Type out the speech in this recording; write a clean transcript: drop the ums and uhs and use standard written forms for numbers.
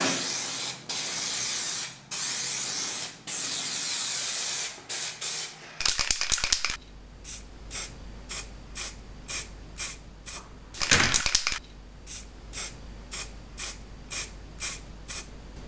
(no speech)